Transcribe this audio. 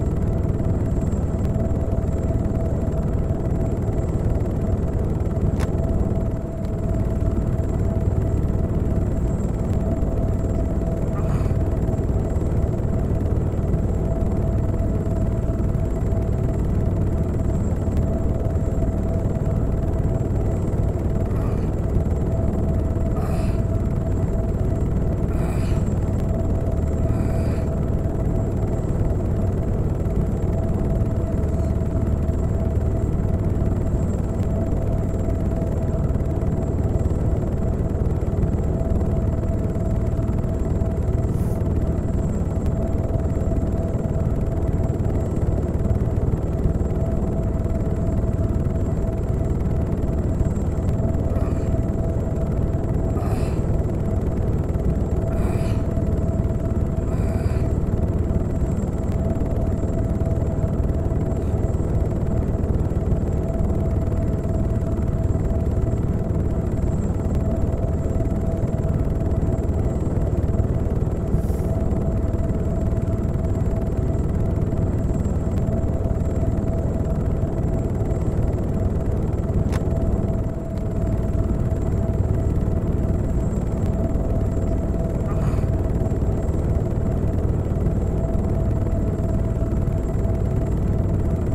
(no speech)